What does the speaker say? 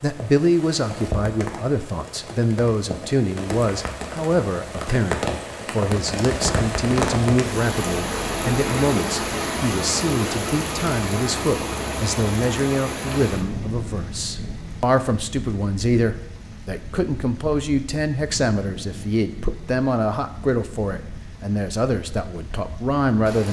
That Billy was occupied with other thoughts than those of tuning was, however, apparent, for his lips continued to move rapidly, and at moments he was seen to beat time with his foot, as though measuring out the rhythm of a verse. Far from stupid ones either, that couldn't compose you 10 hexameters if ye'd put them on a hot griddle for it, and there's others that would talk rhyme rather than